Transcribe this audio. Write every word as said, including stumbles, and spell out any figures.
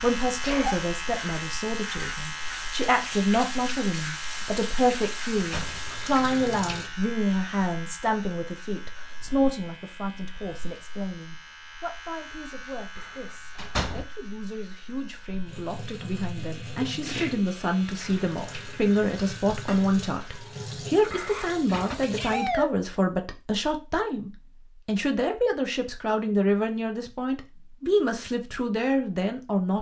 When Pastorza, their stepmother, saw the children, she acted not like a woman, but a perfect fury, crying aloud, wringing her hands, stamping with her feet, snorting like a frightened horse, and exclaiming, "What fine piece of work is this?" Becky Boozer's huge frame blocked it behind them, and she stood in the sun to see them off, finger at a spot on one chart. "Here is the sandbar that the tide covers for but a short time. And should there be other ships crowding the river near this point, we must slip through there then or not